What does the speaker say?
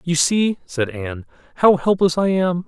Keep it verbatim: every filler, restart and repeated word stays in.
"You see," said Anne, "how helpless I am.